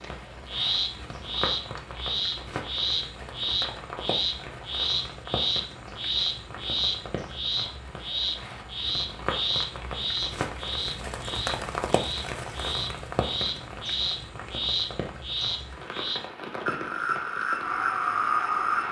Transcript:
(no speech)